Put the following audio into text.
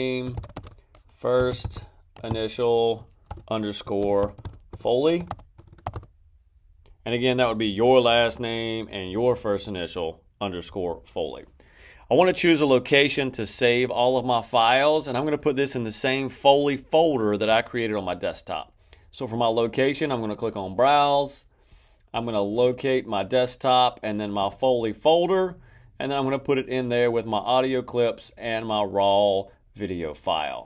name, first initial underscore Foley. And again, that would be your last name and your first initial underscore Foley. I want to choose a location to save all of my files, and I'm going to put this in the same Foley folder that I created on my desktop. So for my location, I'm going to click on Browse. I'm going to locate my desktop and then my Foley folder, and then I'm going to put it in there with my audio clips and my raw video file.